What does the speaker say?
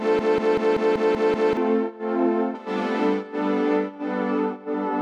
(no speech)